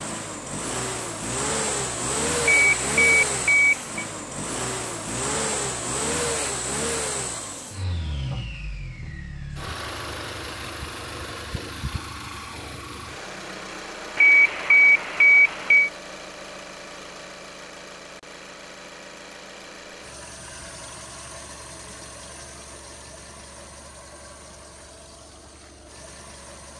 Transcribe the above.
(no speech)